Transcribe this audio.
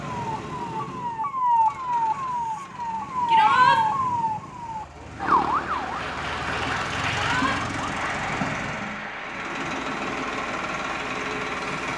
(no speech)